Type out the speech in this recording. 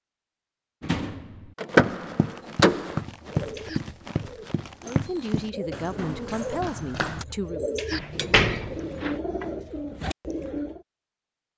Oath and duty to the government compels me to